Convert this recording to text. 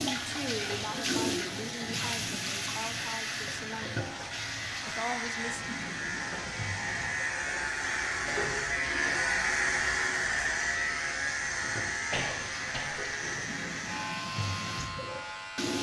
第2did not respond to losing behind him was all tied to Samantha. That's all was missing.